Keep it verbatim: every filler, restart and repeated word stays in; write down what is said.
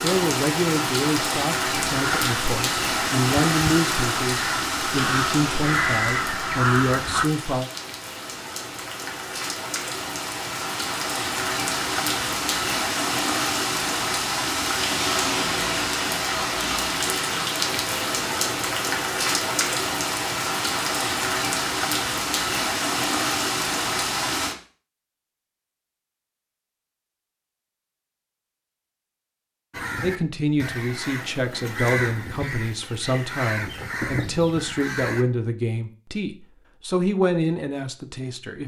There were regular daily stock market reports in London newspapers in eighteen twenty-five, and New York soon followed. They continued to receive checks at Belden and Companies for some time, until the Street got wind of the game tea. So he went in and asked the taster if